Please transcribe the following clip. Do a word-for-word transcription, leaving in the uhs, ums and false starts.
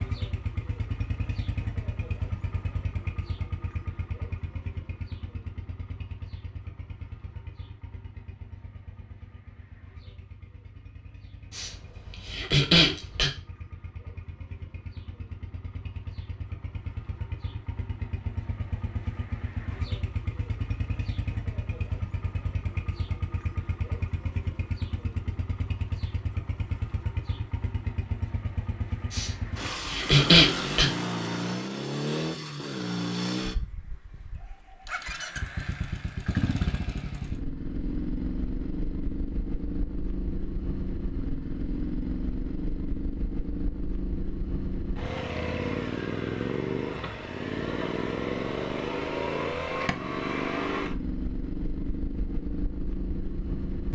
(no speech)